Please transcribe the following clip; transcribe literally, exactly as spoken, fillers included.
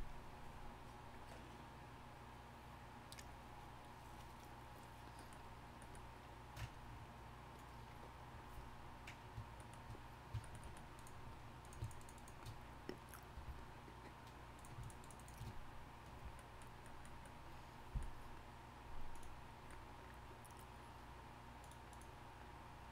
(no speech)